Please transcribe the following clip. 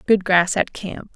good grass at camp.